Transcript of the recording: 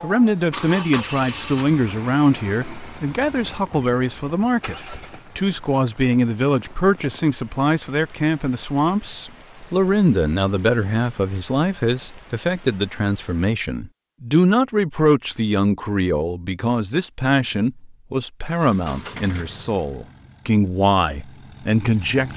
A remnant of some Indian tribes still lingers around here and gathers huckleberries for the market. 2 squaws being in the village purchasing supplies for their camp in the swamps. Florinda, now the better half of his life, has effected the transformation. Do not reproach the young Creole, because this passion was paramount in her soul. King why and conjecture